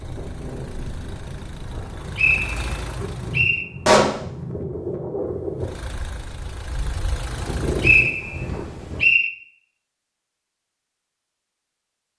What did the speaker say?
(no speech)